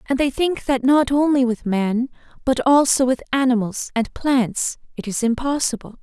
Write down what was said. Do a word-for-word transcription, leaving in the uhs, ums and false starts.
And they think that not only with man, but also with animals and plants, it is impossible.